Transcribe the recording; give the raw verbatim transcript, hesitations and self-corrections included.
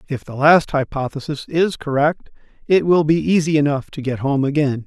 If the last hypothesis is correct, it will be easy enough to get home again.